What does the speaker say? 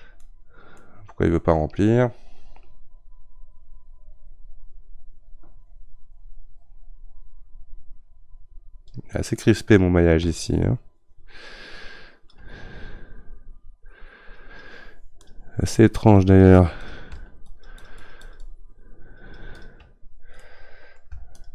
Pourquoi il veut pas remplir? Il est assez crispé mon maillage ici. Hein. Assez étrange d'ailleurs.